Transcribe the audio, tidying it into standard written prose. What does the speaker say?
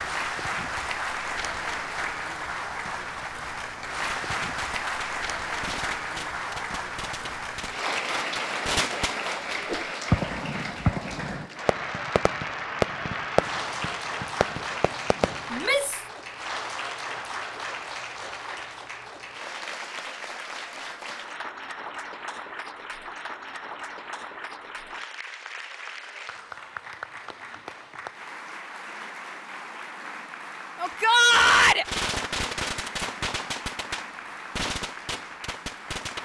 God!